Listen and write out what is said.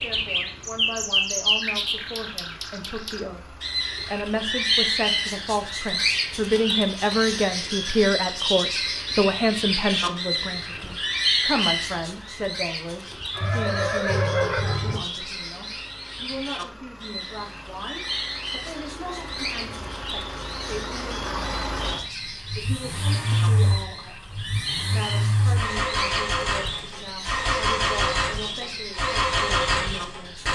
Therefore, one by one, they all knelt before him and took the oath. And a message was sent to the false prince, forbidding him ever again to appear at court, though a handsome pension was granted him. "Come, my friend," said Danglars, seeing that he made a very happy you will not refuse me a glass of wine? But there is no time to expect if you will come to do all I ask. That is pardon me for the first words now. I will thank you.